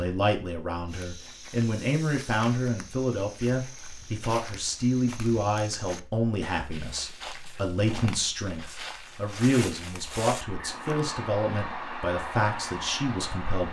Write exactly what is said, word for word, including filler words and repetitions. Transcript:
lay lightly around her, and when Amory found her in Philadelphia, he thought her steely blue eyes held only happiness, a latent strength. A realism was brought to its fullest development by the facts that she was compelled